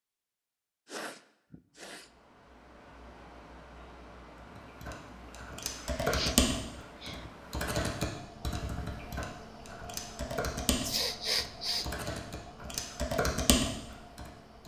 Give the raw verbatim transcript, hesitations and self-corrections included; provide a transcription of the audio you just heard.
(no speech)